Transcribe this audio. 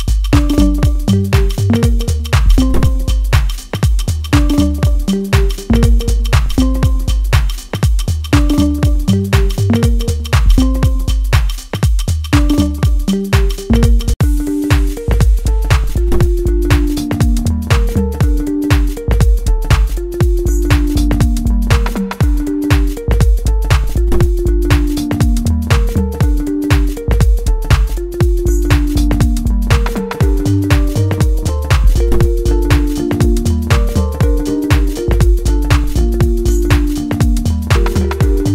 (no speech)